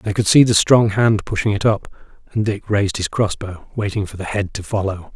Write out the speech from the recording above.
They could see the strong hand pushing it up, and Dick raised his crossbow, waiting for the head to follow.